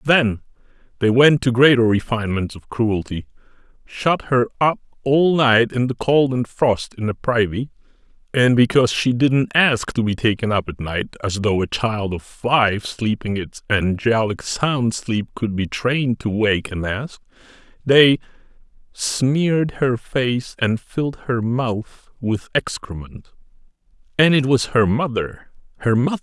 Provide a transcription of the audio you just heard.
Then they went to greater refinements of cruelty, shut her up all night in the cold and frost in the privy, and because she didn't ask to be taken up at night, as though a child of 5 sleeping its angelic sound sleep could be trained to wake and ask, they smeared her face and filled her mouth with excrement. And it was her mother